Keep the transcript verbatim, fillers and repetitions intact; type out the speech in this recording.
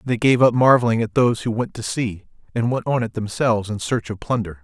They gave up marveling at those who went to sea, and went on it themselves in search of plunder.